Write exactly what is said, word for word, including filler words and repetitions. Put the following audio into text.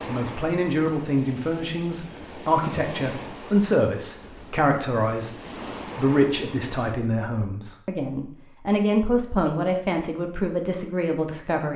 The most plain and durable things in furnishings, architecture and service characterise the rich of this type in their homes. Again, and again postponed what I fancied would prove a disagreeable discovery.